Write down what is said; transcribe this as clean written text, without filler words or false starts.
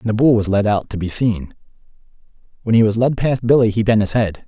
The bull was led out to be seen. When he was led past Billy, he bent his head.